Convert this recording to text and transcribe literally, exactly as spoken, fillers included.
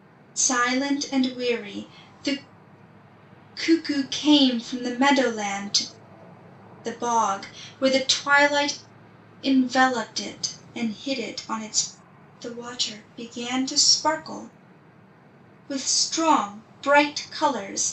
Silent and weary, the cuckoo came from the meadowland to the bog, where the twilight enveloped it and hid it on its. The water began to sparkle with strong, bright colors.